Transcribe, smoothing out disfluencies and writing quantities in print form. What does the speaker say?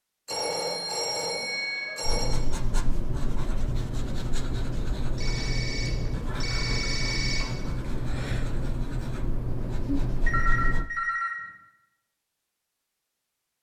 (no speech)